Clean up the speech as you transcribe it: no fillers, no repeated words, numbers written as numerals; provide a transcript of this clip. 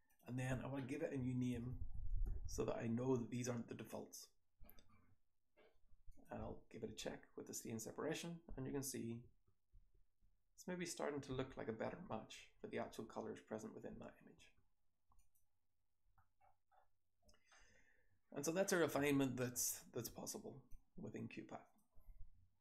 And then I want to give it a new name so that I know that these aren't the defaults. And I'll give it a check with the stain separation, and you can see it's maybe starting to look like a better match for the actual colors present within that image. And so that's a refinement that's possible within QuPath.